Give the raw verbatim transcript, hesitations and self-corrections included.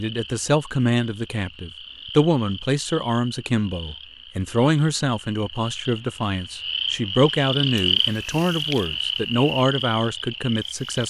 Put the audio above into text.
At the self-command of the captive, the woman placed her arms akimbo, and throwing herself into a posture of defiance, she broke out anew in a torrent of words that no art of ours could commit successfully.